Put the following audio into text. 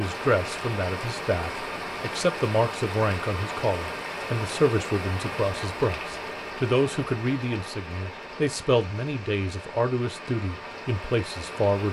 his dress from that of his staff, except the marks of rank on his collar and the service ribbons across his breast. To those who could read the insignia, they spelled many days of arduous duty in places far removed.